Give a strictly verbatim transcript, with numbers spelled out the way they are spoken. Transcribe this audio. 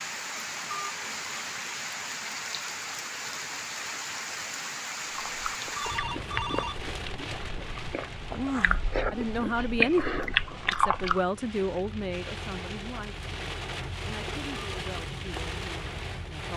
Oh, I didn't know how to be anything except a well-to-do old maid or somebody who liked me. And I couldn't be a well-to-do old maid.